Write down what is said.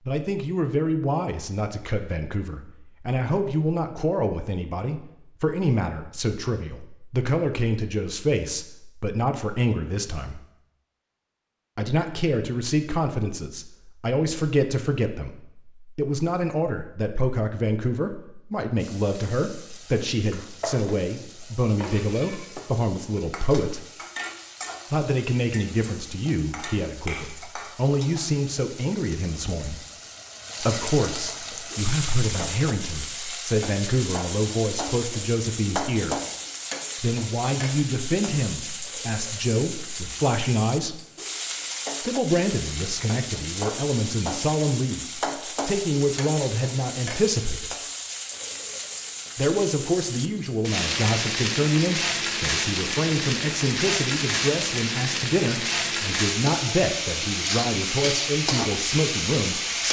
But I think you were very wise not to cut Vancouver, and I hope you will not quarrel with anybody for any matter so trivial. The color came to Joe's face, but not for anger this time. I do not care to receive confidences. I always forget to forget them. It was not in order that Pocock Vancouver might make love to her that she had sent away Bonamy Bigelow, the harmless little poet. Not that it can make any difference to you, he added quickly. Only you seemed so angry at him this morning. Of course, you have heard about Harrington, said Vancouver in a low voice close to Josephine's ear. Then why do you defend him? Asked Joe with flashing eyes. Sybil Brandon and Miss Schenectady were elements in the solemn league, taking which Ronald had not anticipated. There was, of course, the usual amount of gossip concerning him, as he refrained from eccentricities of dress when asked to dinner, and did not bet that he would ride his horse into the smoking room